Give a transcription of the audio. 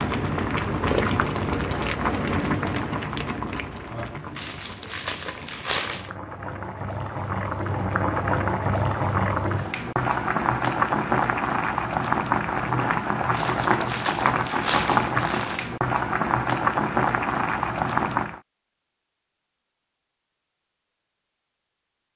(no speech)